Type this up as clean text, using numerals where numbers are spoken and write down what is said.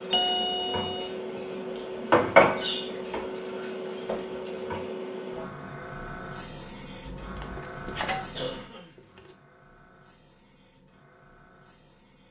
(no speech)